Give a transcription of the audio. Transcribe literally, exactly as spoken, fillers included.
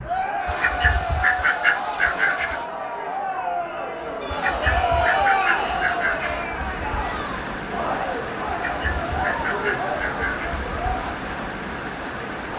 (no speech)